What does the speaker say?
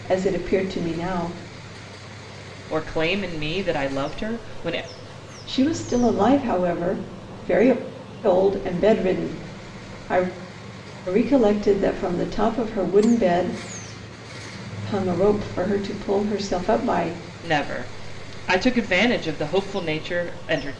as it appeared to me now. Or claim in me that I loved her when She was still alive, however, very old and bedridden. I recollected that from the top of her wooden bed hung a rope for her to pull herself up by. Never. I took advantage of the hopeful nature and her